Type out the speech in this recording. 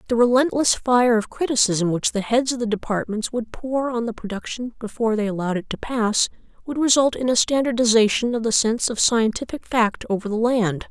The relentless fire of criticism which the heads of the departments would pour on the production before they allowed it to pass would result in a standardization of the sense of scientific fact over the land.